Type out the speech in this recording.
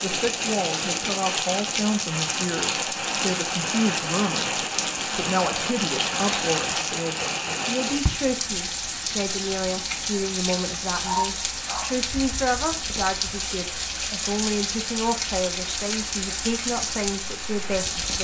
The thick walls had cut off all sound from his ears, save a confused murmur. But now a hideous uproar assailed them. You'll be true to me, said Amelia, feeling the moment of that embrace. True to me forever, as I could be good, if only in putting off childish things you had taken up things which were better.